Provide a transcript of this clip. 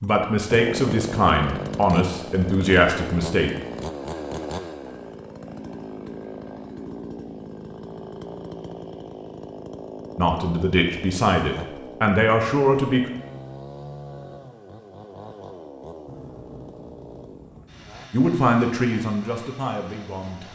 But mistakes of this kind, honest, enthusiastic mistake, not into the ditch beside it, and they are sure to be... You would find the trees unjustifiably gone